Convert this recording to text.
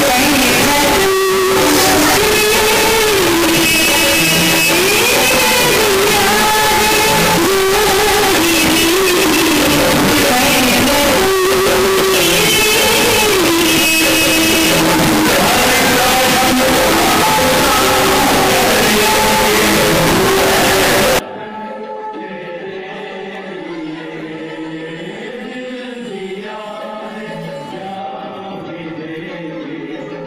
(no speech)